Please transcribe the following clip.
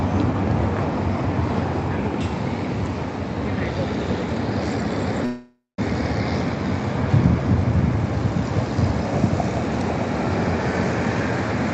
(no speech)